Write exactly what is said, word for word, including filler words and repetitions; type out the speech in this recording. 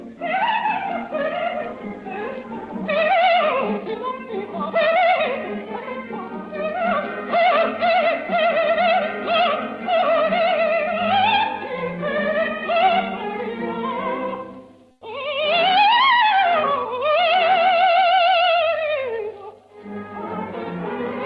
(no speech)